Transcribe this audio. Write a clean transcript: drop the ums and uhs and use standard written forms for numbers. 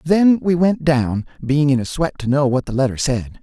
Then we went down, being in a sweat to know what the letter said.